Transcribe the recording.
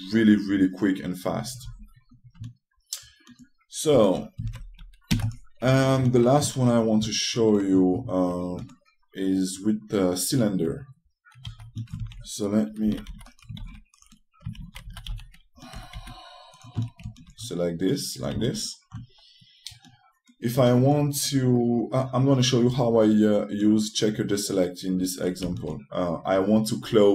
really, really quick and fast. So, and the last one I want to show you is with the cylinder. So let me select this like this. If I want to, I'm going to show you how I use checker deselect in this example. I want to close